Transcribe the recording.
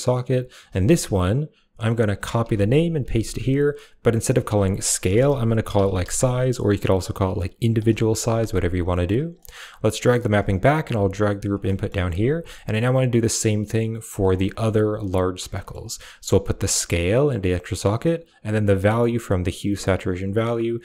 socket. And this one, I'm going to copy the name and paste it here, but instead of calling scale, I'm going to call it like size, or you could also call it like individual size, whatever you want to do. Let's drag the mapping back, and I'll drag the group input down here. And I now want to do the same thing for the other large speckles. So I'll put the scale in the extra socket, and then the value from the hue saturation value